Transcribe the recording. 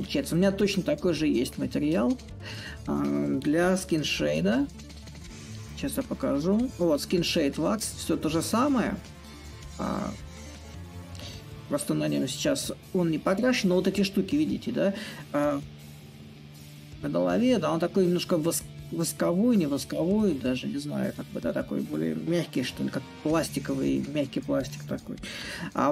У меня точно такой же есть материал для скиншейда. Сейчас я покажу. Вот, скиншейд вакс, все то же самое. Просто на нем сейчас он не покрашен, но вот эти штуки, видите, да? На голове, да, он такой немножко восковой, не восковой, даже не знаю, как бы, да, такой более мягкий, что ли, как пластиковый, мягкий пластик такой.